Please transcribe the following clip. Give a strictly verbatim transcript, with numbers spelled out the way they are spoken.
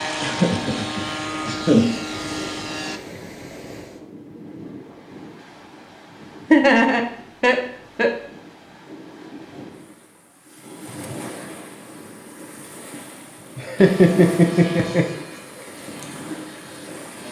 (no speech)